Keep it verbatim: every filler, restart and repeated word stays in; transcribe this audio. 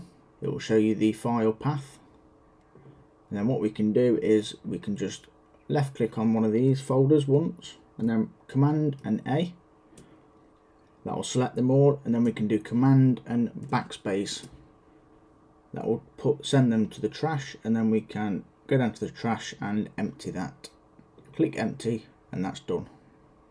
it will show you the file path. And then what we can do is we can just left click on one of these folders once, and then Command and A. That will select them all, and then we can do Command and backspace. That will put send them to the trash, and then we can go down to the trash and empty that. Click empty, and that's done.